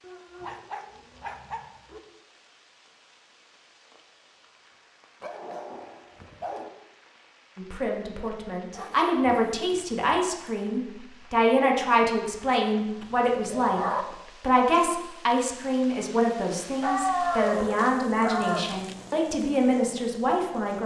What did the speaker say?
Prim deportment. I had never tasted ice cream. Diana tried to explain what it was like, but I guess ice cream is one of those things that are beyond imagination. I'd like to be a minister's wife when I grow up.